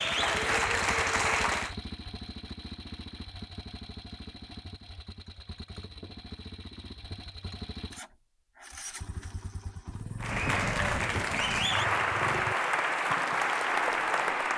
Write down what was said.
(no speech)